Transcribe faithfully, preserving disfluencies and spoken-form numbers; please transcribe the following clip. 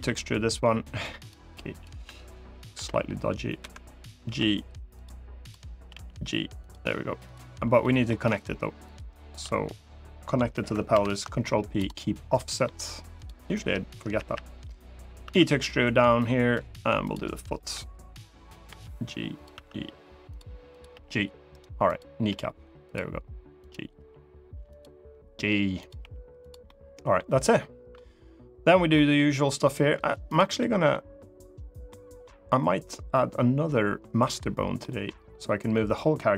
to extrude this one. Okay, slightly dodgy. G, G, there we go. But we need to connect it though. So connect it to the pelvis, Control P, keep offset. Usually I forget that. E to extrude down here, and we'll do the foot. G, E, G. All right, kneecap. There we go. G, G. All right, that's it. Then we do the usual stuff here. I'm actually gonna, I might add another master bone today so I can move the whole character